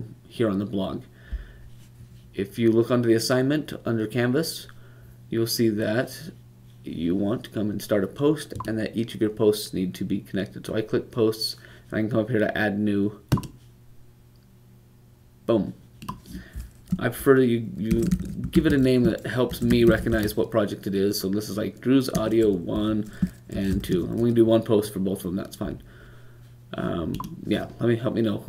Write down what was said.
here on the blog. If you look under the assignment under Canvas, you'll see that you want to come and start a post, and that each of your posts need to be connected. So I click posts, and I can come up here to add new. Boom. I prefer that you give it a name that helps me recognize what project it is. So this is like Drew's Audio 1 and 2. I'm going to do one post for both of them. That's fine. Yeah, help me know